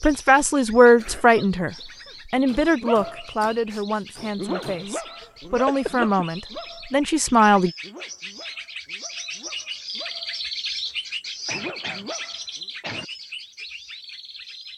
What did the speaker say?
Prince Vasili's words frightened her. An embittered look clouded her once handsome face, but only for a moment. Then she smiled.